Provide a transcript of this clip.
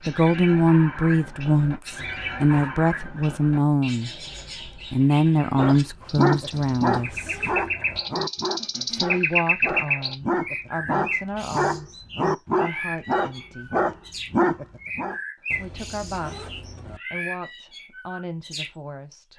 The Golden One breathed once, and their breath was a moan, and then their arms closed around us. So we walked on, our backs in our arms, our hearts empty. We took our box and walked on into the forest.